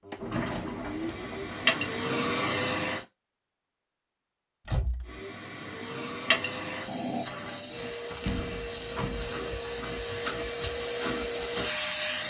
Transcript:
(no speech)